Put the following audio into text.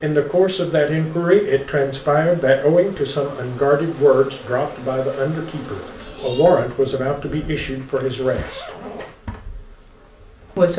In the course of that inquiry, it transpired that owing to some unguarded words dropped by the underkeeper, a warrant was about to be issued for his arrest. Was